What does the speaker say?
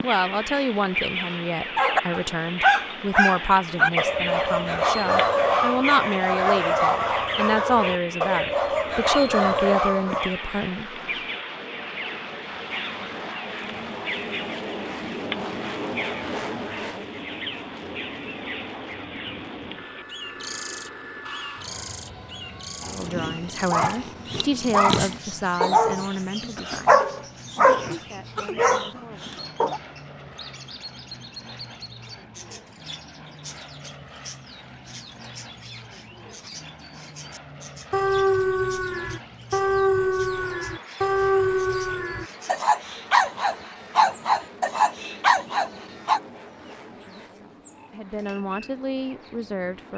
Well, I'll tell you one thing, Henriette, I returned, with more positiveness than I commonly show. I will not marry a lady's maid, and that's all there is about it. The children at the other end of the apartment. Drawings, however, details of facades and ornamental design. Had been unwontedly reserved for